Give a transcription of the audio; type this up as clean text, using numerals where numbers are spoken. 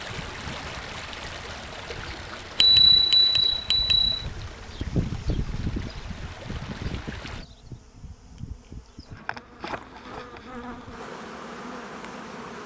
(no speech)